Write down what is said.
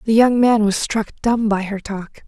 The young man was struck dumb by her talk.